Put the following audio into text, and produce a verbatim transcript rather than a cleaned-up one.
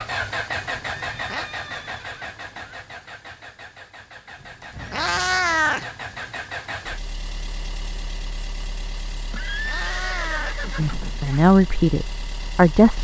I now repeat it. Our death